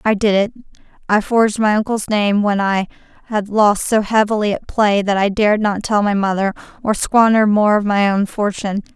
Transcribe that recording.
I did it. I forged my uncle's name when I had lost so heavily at play that I dared not tell my mother or squander more of my own fortune.